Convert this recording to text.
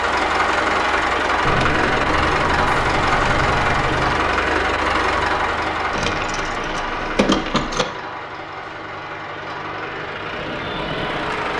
(no speech)